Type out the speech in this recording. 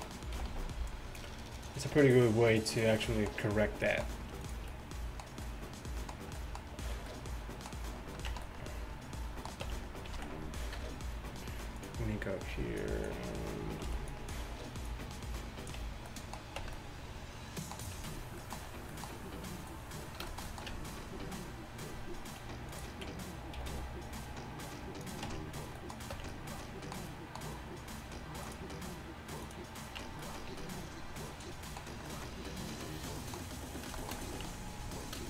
It's a pretty good way to actually correct that. Let me go here.